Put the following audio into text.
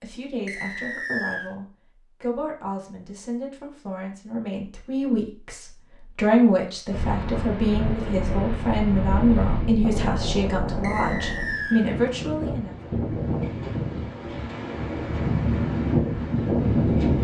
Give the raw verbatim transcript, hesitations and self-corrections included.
A few days after her arrival, Gilbert Osmond descended from Florence and remained three weeks, during which the fact of her being with his old friend Madame Rome, in whose house she had gone to lodge, made it virtually inevitable.